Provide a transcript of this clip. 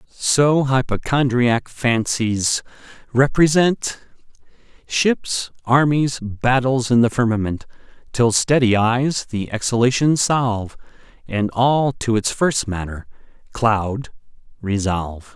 So hypochondriac fancies represent ships, armies, battles in the firmament, till steady eyes the exhalation solve, and all to its first matter, cloud, resolve.